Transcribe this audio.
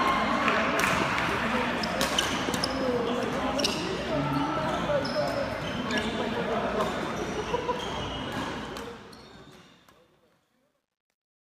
(no speech)